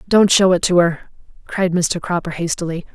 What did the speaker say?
"Don't show it to her," cried Mr. Cropper hastily.